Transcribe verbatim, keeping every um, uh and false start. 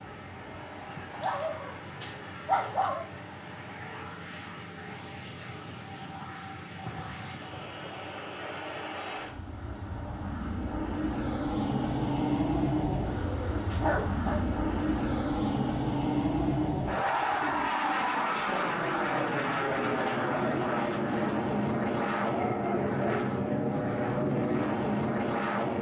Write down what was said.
(no speech)